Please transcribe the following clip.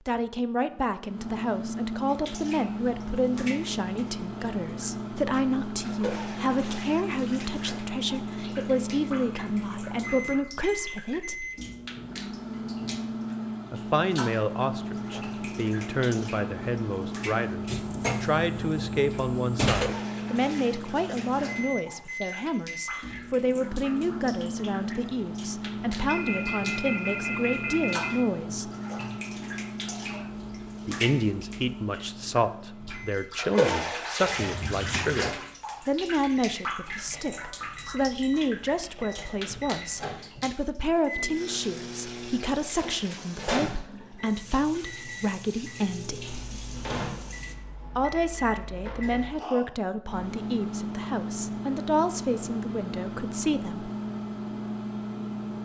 Daddy came right back into the house and called up the men who had put in the new shiny tin gutters. Said I not to you, have a care how you touch the treasure, it was evilly come by, and will bring a curse with it. A fine male ostrich, being turned by their headmost riders, tried to escape on one side. The men made quite a lot of noise with their hammers, for they were putting new gutters around the eaves, and pounding upon tin makes a great deal of noise. The Indians eat much salt, their children sucking it like sugar. Then the man measured with his stick, so that he knew just where the place was, and with a pair of tin shears he cut a section from the pipe, and found Raggedy Andy. All day Saturday the men had worked out upon the eaves of the house, and the dolls facing the window could see them.